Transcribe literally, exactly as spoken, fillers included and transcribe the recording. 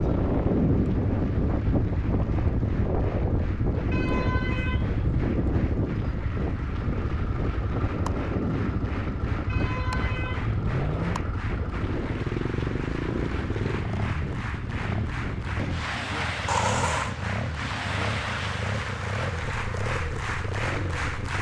(no speech)